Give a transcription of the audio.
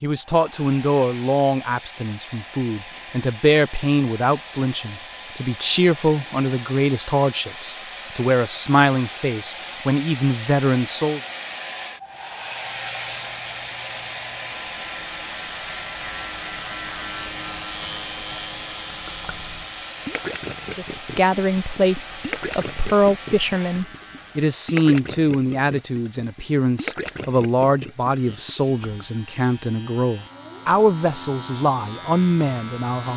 He was taught to endure long abstinence from food and to bear pain without flinching, to be cheerful under the greatest hardships, to wear a smiling face when even veteran soldiers this gathering place of pearl fishermen. It is seen, too, in the attitudes and appearance of a large body of soldiers encamped in a grove. Our vessels lie unmanned in our harbor.